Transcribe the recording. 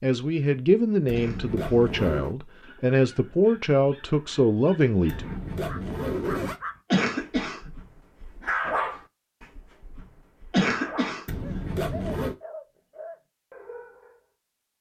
as we had given the name to the poor child, and as the poor child took so lovingly to